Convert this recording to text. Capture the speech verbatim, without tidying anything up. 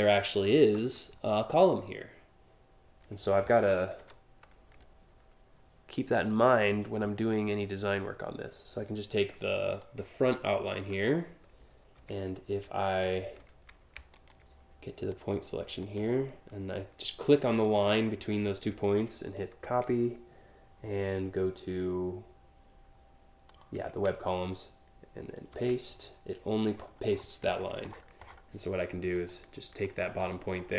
there actually is a column here. And so I've got to keep that in mind when I'm doing any design work on this. So I can just take the, the front outline here, and if I get to the point selection here, and I just click on the line between those two points and hit copy, and go to, yeah, the web columns, and then paste, it only pastes that line. And so what I can do is just take that bottom point there,